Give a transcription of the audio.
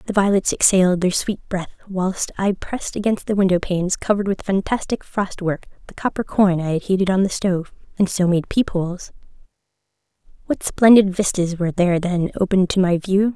The violets exhaled their sweet breath, whilst I pressed against the window panes covered with fantastic frostwork, the copper coin I had heated on the stove, and so made peepholes. What splendid vistas were there then opened to my view,